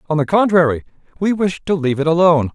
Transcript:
On the contrary, we wish to leave it alone.